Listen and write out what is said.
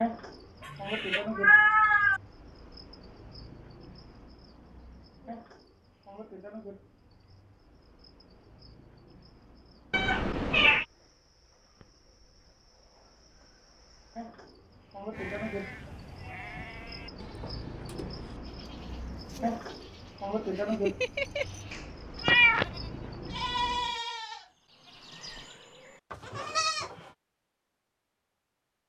(no speech)